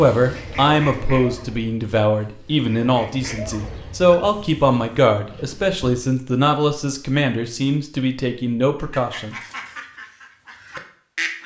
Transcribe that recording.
However, I'm opposed to being devoured, even in all decency, so I'll keep on my guard, especially since the Nautilus's commander seems to be taking no precautions.